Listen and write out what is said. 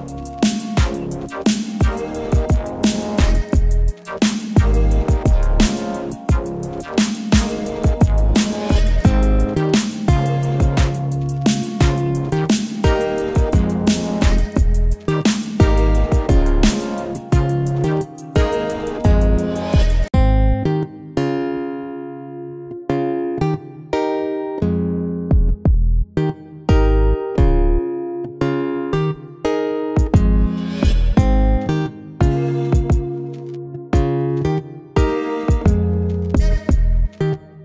(no speech)